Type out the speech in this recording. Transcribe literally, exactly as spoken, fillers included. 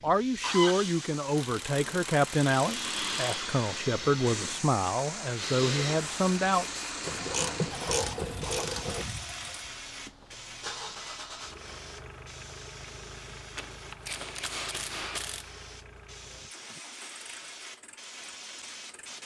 "Are you sure you can overtake her, Captain Alice?" asked Colonel Shepard with a smile, as though he had some doubts.